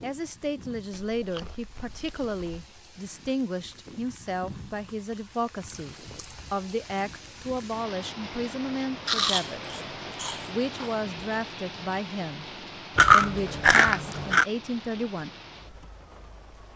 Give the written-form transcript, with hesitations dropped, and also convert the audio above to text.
As a state legislator, he particularly distinguished himself by his advocacy of the act to abolish imprisonment for debtors, which was drafted by him, and which passed in 1831.